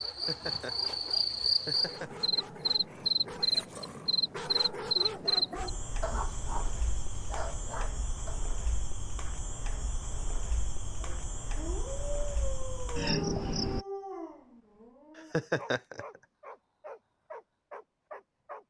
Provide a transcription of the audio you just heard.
(no speech)